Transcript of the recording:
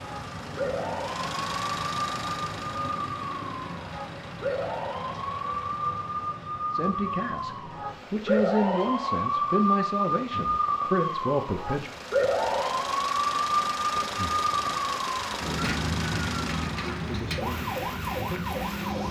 It's empty cask, which has in one sense been my salvation. Fritz, well put pitch.